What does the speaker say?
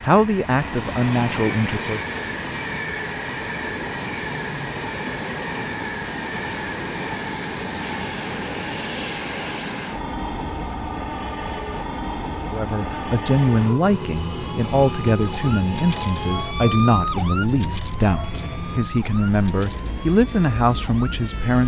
How the act of unnatural intercourse a genuine liking in altogether too many instances, I do not in the least doubt. As he can remember, he lived in a house from which his parents